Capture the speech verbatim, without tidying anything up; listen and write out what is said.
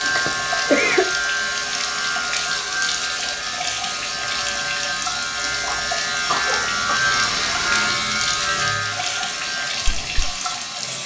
(no speech)